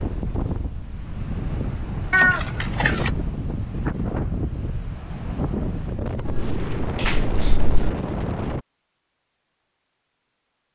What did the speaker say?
(no speech)